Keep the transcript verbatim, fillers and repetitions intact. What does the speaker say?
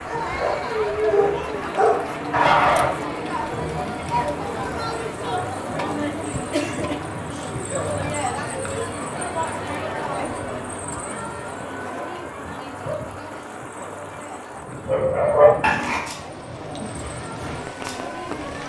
(no speech)